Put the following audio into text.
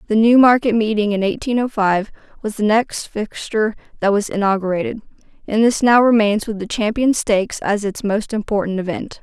The Newmarket meeting in 1805 was the next fixture that was inaugurated, and this now remains with the Champion Stakes as its most important event.